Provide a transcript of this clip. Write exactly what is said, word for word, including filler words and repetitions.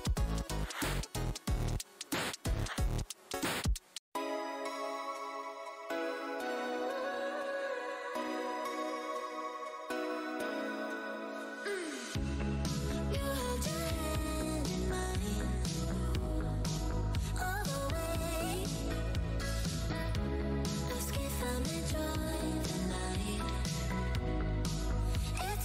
(no speech)